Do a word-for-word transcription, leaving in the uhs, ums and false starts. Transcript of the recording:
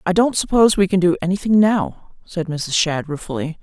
"I don't suppose we can do anything now," said Missus Shadd ruefully.